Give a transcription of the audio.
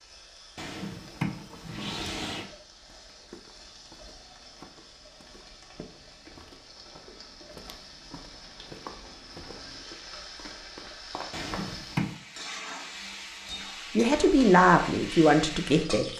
You have to be lively if you want to get that